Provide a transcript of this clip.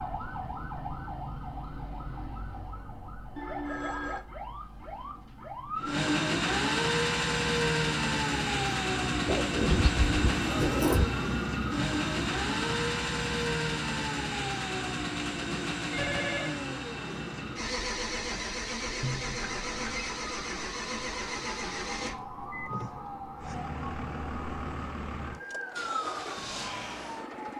(no speech)